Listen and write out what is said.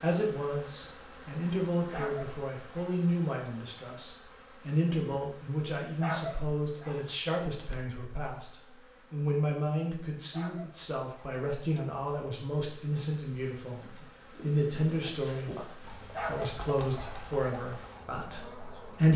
As it was, an interval occurred before I fully knew my own distress, an interval in which I even supposed that its sharpest pangs were past, and when my mind could soothe itself by resting on all that was most innocent and beautiful, in the tender story that was closed forever. But